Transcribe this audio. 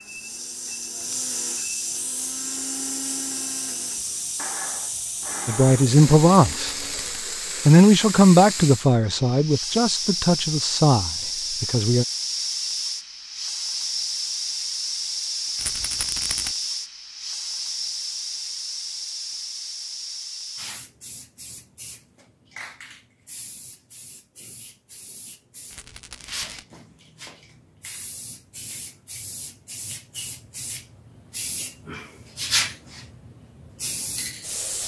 The bride is in Provence, and then we shall come back to the fireside with just the touch of a sigh, because we are...